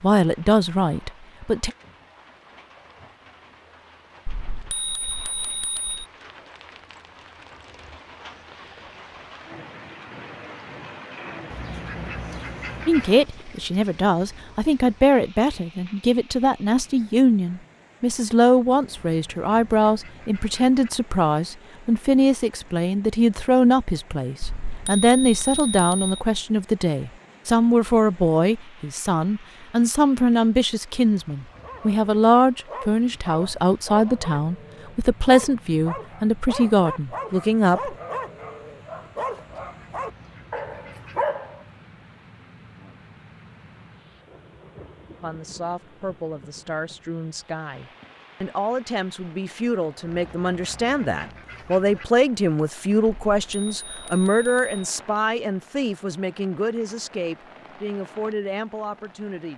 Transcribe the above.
Violet does write, but think it, but she never does. I think I'd bear it better than give it to that nasty Union. Mrs. Lowe once raised her eyebrows in pretended surprise when Phineas explained that he had thrown up his place, and then they settled down on the question of the day. Some were for a boy, his son, and some for an ambitious kinsman. We have a large, furnished house outside the town, with a pleasant view and a pretty garden. Looking up, on the soft purple of the star-strewn sky. And all attempts would be futile to make them understand that. While they plagued him with futile questions, a murderer and spy and thief was making good his escape, being afforded ample opportunity